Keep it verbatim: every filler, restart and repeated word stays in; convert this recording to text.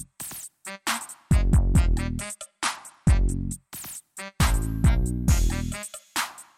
(no speech)